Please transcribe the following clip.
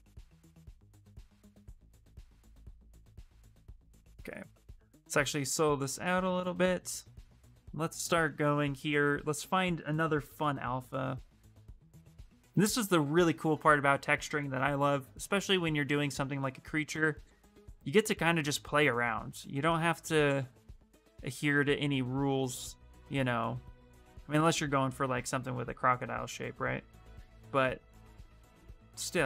Okay, let's actually sew this out a little bit. Let's start going here. Let's find another fun alpha. This is the really cool part about texturing that I love, especially when you're doing something like a creature. You get to kind of just play around. You don't have to adhere to any rules, you know. I mean, unless you're going for like something with a crocodile shape, right? But still.